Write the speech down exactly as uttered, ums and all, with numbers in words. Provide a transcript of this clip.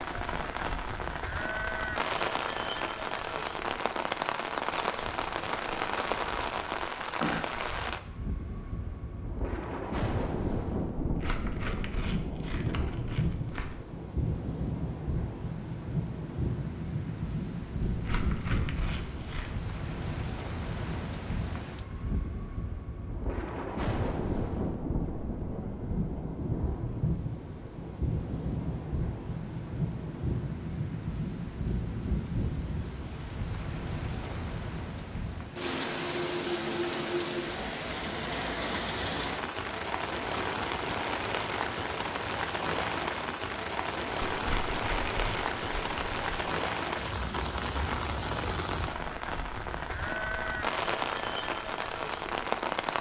(no speech)